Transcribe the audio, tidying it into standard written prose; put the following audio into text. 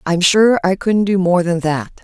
I'm sure I couldn't do more than that.